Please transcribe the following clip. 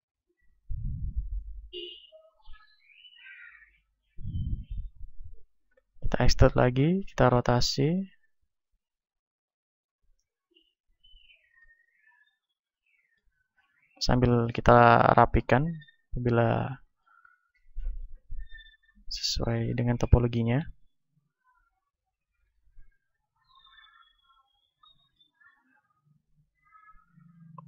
Kita extrude lagi, kita rotasi. Sambil kita rapikan bila sesuai dengan topologinya.